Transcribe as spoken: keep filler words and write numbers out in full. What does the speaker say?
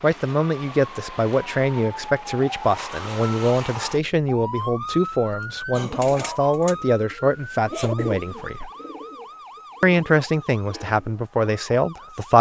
Write the moment you get this by what train you expect to reach Boston. When you roll into the station, you will behold two forms, one tall and stalwart, the other short and fatsome, waiting for you. A very interesting thing was to happen before they sailed. The